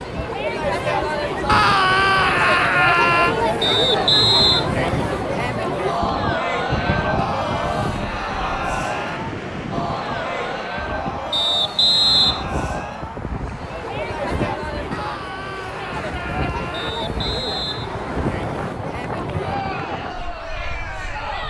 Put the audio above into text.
(no speech)